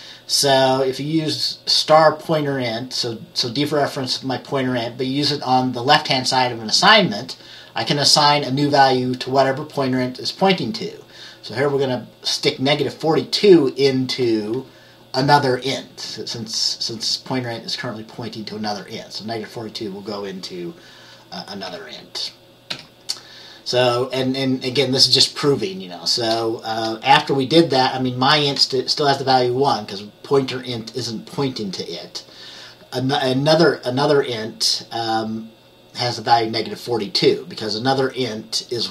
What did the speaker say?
So if you use star pointer int, so dereference my pointer int, but use it on the left-hand side of an assignment, I can assign a new value to whatever pointer int is pointing to. So here we're going to stick -42 into another int, since pointer int is currently pointing to another int. So -42 will go into another int. So, and again, this is just proving, So after we did that, I mean, my int still has the value 1 because pointer int isn't pointing to it. Another int has the value -42 because another int is